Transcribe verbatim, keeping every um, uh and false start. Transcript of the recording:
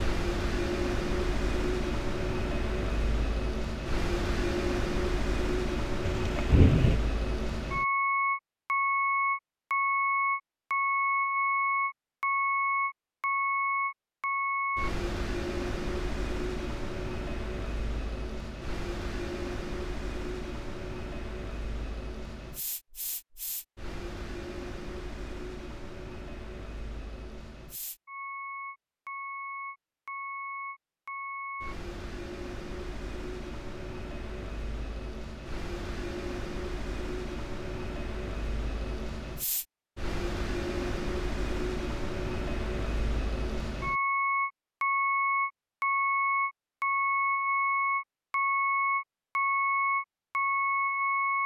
(no speech)